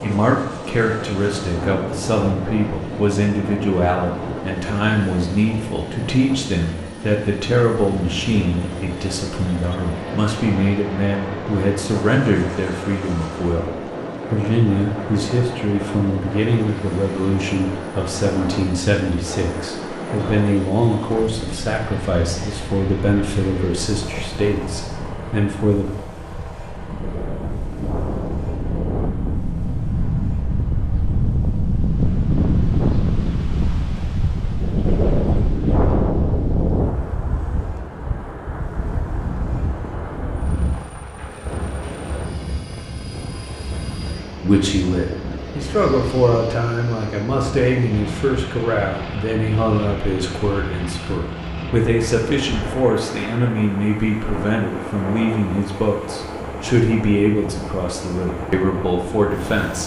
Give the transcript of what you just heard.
A marked characteristic of the Southern people was individuality, and time was needful to teach them that the terrible machine, a disciplined army, must be made of men who had surrendered their freedom of will. Virginia, whose history from the beginning of the Revolution of 1776 had been a long course of sacrifices for the benefit of her sister states and for the which he lit. He struggled for a time like a Mustang in his first corral, then he hung up his quirt and spur. With a sufficient force, the enemy may be prevented from leaving his boats, should he be able to cross the river, favorable for defense.